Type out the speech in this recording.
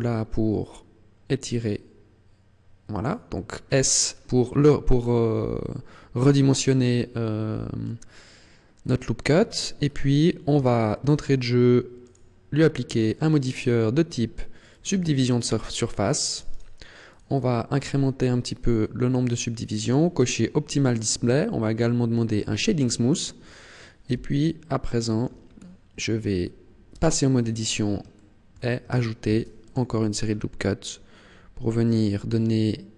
là pour étirer. Voilà, donc S pour redimensionner notre loop cut. Et puis on va d'entrée de jeu lui appliquer un modifieur de type subdivision de surface. On va incrémenter un petit peu le nombre de subdivisions, cocher Optimal Display. On va également demander un Shading Smooth. Et puis à présent, je vais passer en mode édition et ajouter encore une série de loop cuts pour venir donner